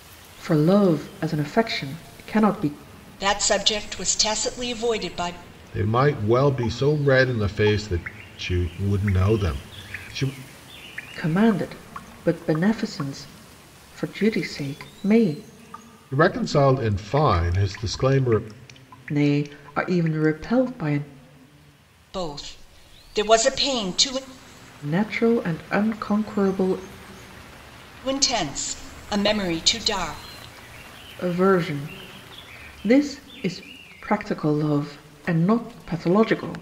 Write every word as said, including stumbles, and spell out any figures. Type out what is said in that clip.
For love as an affection cannot be. That subject was tacitly avoided by. They might well be so red in the face that she wouldn't know them. She commanded, but beneficence, for duty's sake, may. He reconciled in fine his disclaimer. Nay, are even repelled by it. Both. There was a pain too natural and unconquerable, too intense, a memory too dark. Aversion. This is practical love, and not pathological.